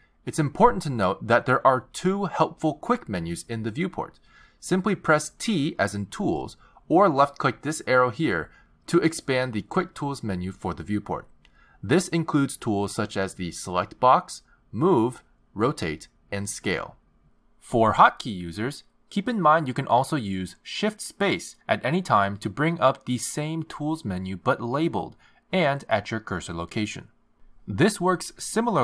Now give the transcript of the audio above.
It's important to note that there are two helpful quick menus in the viewport. Simply press T as in Tools, or left-click this arrow here to expand the Quick Tools menu for the viewport. This includes tools such as the Select Box, Move, Rotate, and Scale. For hotkey users, keep in mind you can also use Shift-Space at any time to bring up the same Tools menu but labeled and at your cursor location. This works similarly